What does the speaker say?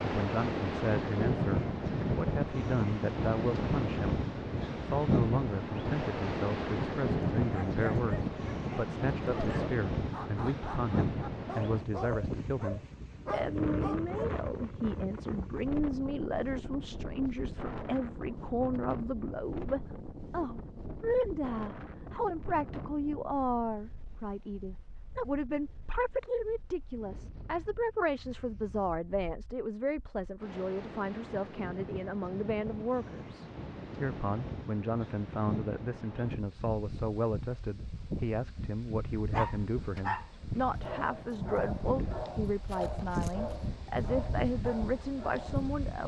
When Jonathan said in answer, What hath he done that thou wilt punish him? Saul no longer contented himself to express his anger in bare words, but snatched up his spear, and leaped upon him, and was desirous to kill him. Every mail, he answered, brings me letters from strangers from every corner of the globe. Oh, Linda, how impractical you are, cried Edith. That would have been perfectly ridiculous. As the preparations for the bazaar advanced, it was very pleasant for Julia to find herself counted in among the band of workers. Hereupon, when Jonathan found that this intention of Saul was so well attested, he asked him what he would have him do for him. Not half as dreadful, he replied, smiling, as if they had been written by someone else.